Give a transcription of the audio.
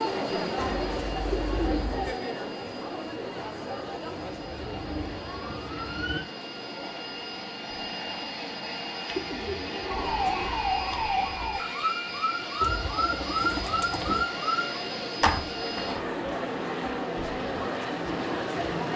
(no speech)